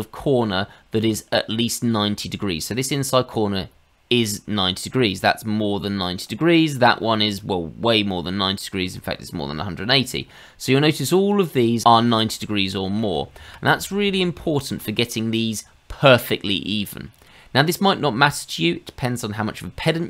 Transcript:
corner that is at least 90 degrees. So this inside corner is 90 degrees. That's more than 90 degrees. That one is, well, way more than 90 degrees. In fact, it's more than 180. So you'll notice all of these are 90 degrees or more. And that's really important for getting these perfectly even. Now, this might not matter to you. It depends on how much of a pedant